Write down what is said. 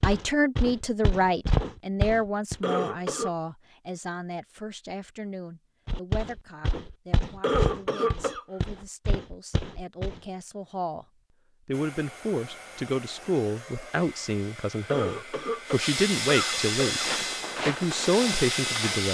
I turned me to the right, and there once more I saw, as on that first afternoon, the weathercock that watched the winds over the stables at Oldcastle Hall. They would have been forced to go to school without seeing Cousin Helen, for she didn't wake till late. They grew so impatient of the delay